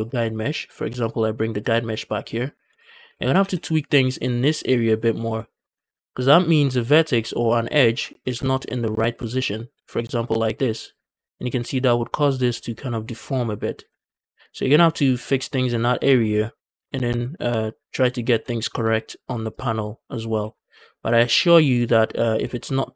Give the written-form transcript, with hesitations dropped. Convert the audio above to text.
guide mesh. For example, I bring the guide mesh back here. I'm gonna have to tweak things in this area a bit more, because that means a vertex or an edge is not in the right position. For example, like this, and you can see that would cause this to kind of deform a bit. So you're gonna have to fix things in that area and then try to get things correct on the panel as well. But I assure you that if it's not